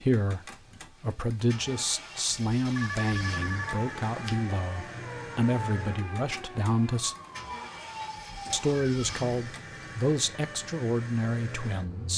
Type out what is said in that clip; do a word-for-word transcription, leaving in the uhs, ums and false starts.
Here, a prodigious slam-banging broke out below, and everybody rushed down to see. The story was called Those Extraordinary Twins.